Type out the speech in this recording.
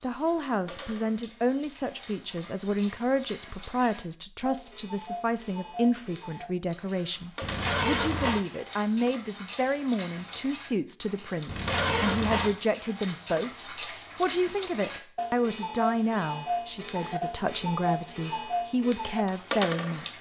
The whole house presented only such features as would encourage its proprietors to trust to the sufficing of infrequent redecoration. Would you believe it? I made this very morning 2 suits to the prince, and he has rejected them both. What do you think of it? If I were to die now, she said with a touching gravity, he would care very much.